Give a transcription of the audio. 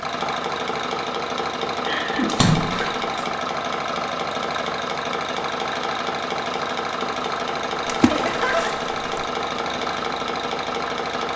(no speech)